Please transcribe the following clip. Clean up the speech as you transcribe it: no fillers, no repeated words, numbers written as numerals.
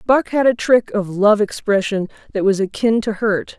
Buck had a trick of love expression that was akin to hurt.